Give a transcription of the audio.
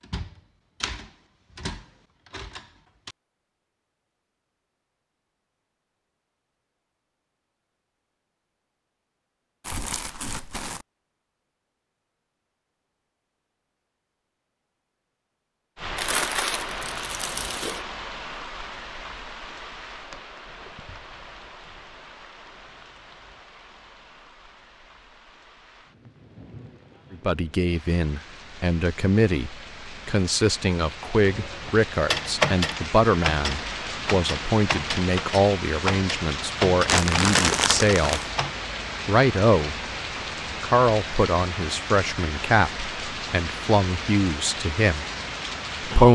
Everybody gave in, and a committee, consisting of Quig, Rickards, and the Butterman, was appointed to make all the arrangements for an immediate sale. Right-o! Carl put on his freshman cap, and flung Hughes to him.